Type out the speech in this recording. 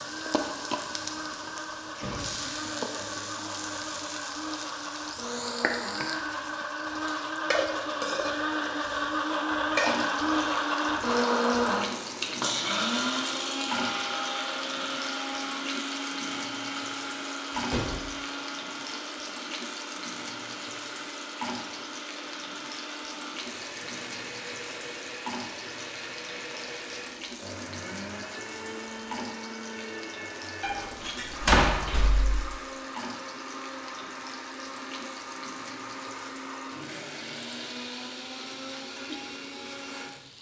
(no speech)